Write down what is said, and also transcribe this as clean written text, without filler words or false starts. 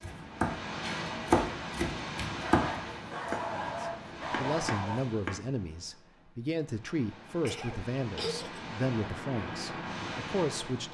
To lessen the number of his enemies, began to treat first with the Vandals, then with the Franks, a course which